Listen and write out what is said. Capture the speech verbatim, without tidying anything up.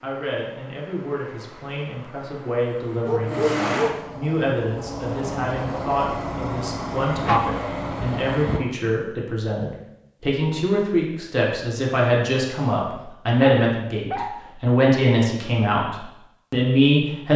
I read, in every word of his plain, impressive way of delivering his thought, new evidence of his having thought of this one topic in every feature it presented. Taking two or three steps as if I had just come up, I met him at the gate, and went in as he came out. In me,